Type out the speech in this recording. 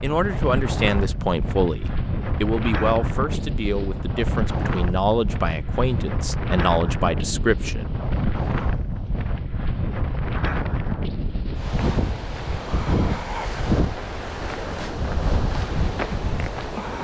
In order to understand this point fully, it will be well first to deal with the difference between knowledge by acquaintance and knowledge by description.